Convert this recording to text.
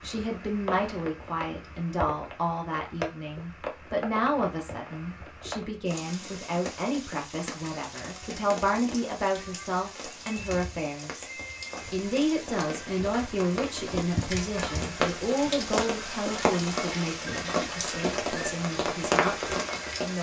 She had been mightily quiet and dull all that evening, but now of a sudden she began, without any preface whatever, to tell Barnaby about herself and her affairs. "Indeed it does, and I feel richer in that position than all the gold California could make me," he said, pressing his hand.